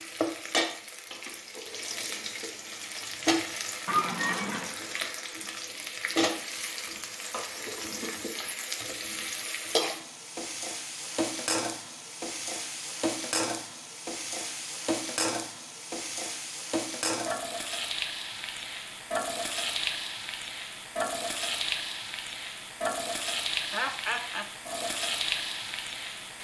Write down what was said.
(no speech)